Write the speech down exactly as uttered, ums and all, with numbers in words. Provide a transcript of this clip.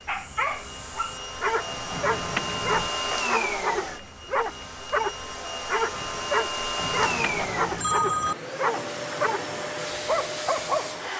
(no speech)